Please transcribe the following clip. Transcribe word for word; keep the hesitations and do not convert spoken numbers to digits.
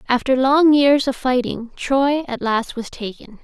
After long years of fighting, Troy at last was taken.